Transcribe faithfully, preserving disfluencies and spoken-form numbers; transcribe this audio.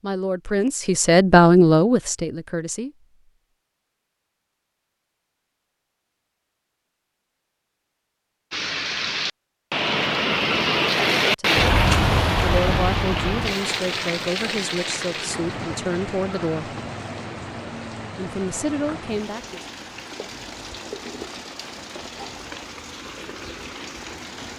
"My Lord Prince," he said, bowing low with stately courtesy. The Lord of Arkell drew the loose grey cloak over his rich silk suit and turned toward the door. And from the citadel came back his...